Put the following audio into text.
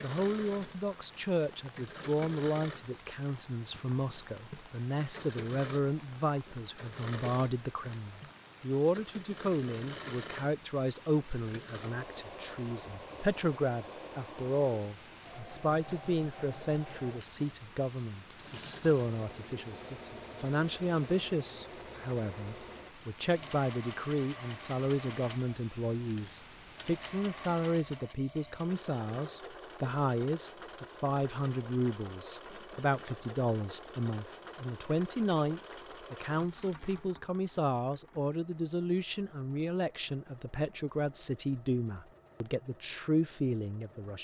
The Holy Orthodox Church had withdrawn the light of its countenance from Moscow, the nest of irreverent vipers who had bombarded the Kremlin. The order to Dukhonin was characterized openly as an act of treason. Petrograd, after all, in spite of being for a century the seat of government, was still an artificial city. The financially ambitious, however, were checked by the decree on salaries of government employees, fixing the salaries of the People's Commissars, the highest, at 500 rubles, about $50 a month. On the 29th, the Council of People's Commissars ordered the dissolution and re-election of the Petrograd City Duma. Would get the true feeling of the Russian